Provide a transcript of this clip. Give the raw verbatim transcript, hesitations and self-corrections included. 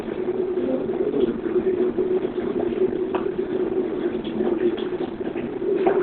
(no speech)